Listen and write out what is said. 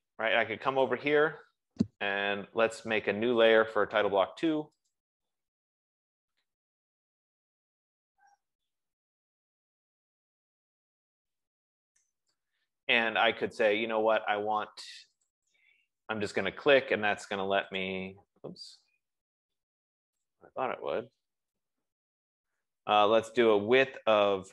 right? I could come over here and let's make a new layer for title block 2. And I could say, you know what, I'm just going to click, and that's going to let me, oops, I thought it would. Let's do a width of